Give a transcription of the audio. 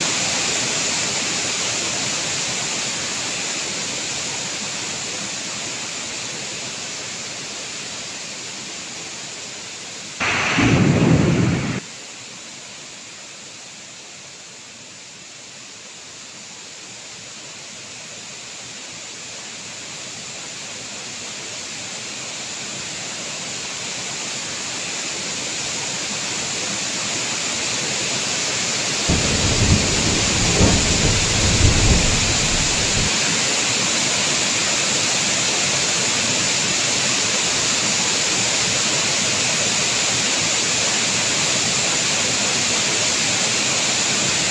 (no speech)